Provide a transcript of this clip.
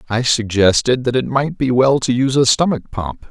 I suggested that it might be well to use a stomach pump.